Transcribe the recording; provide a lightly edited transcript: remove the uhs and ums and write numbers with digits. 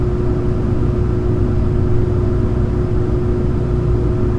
(no speech)